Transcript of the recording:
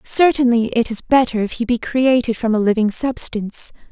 Certainly it is better if he be created from a living substance,